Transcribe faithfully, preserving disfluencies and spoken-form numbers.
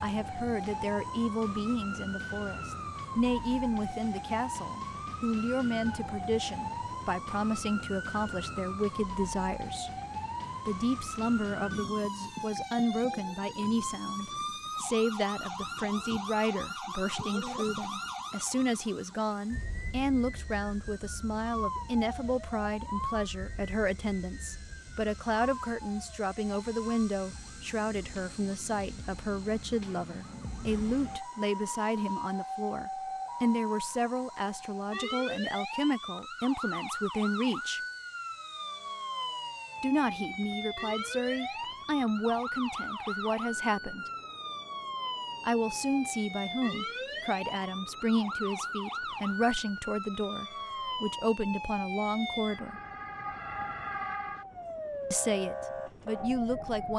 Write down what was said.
I have heard that there are evil beings in the forest, nay, even within the castle, who lure men to perdition by promising to accomplish their wicked desires. The deep slumber of the woods was unbroken by any sound, save that of the frenzied rider bursting through them. As soon as he was gone, Anne looked round with a smile of ineffable pride and pleasure at her attendants, but a cloud of curtains dropping over the window shrouded her from the sight of her wretched lover. A lute lay beside him on the floor, and there were several astrological and alchemical implements within reach. "Do not heed me," replied Surrey. "I am well content with what has happened." "I will soon see by whom," cried Adam, springing to his feet and rushing toward the door, which opened upon a long corridor. "Say it, but you look like one